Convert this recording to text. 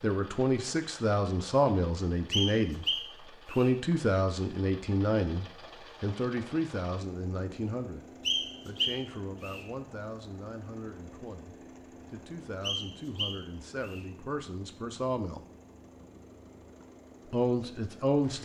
There were 26,000 sawmills in 1880, 22,000 in 1890, and 33,000 in 1900. The change from about 1,920 to 2,270 persons per sawmill. Owns its own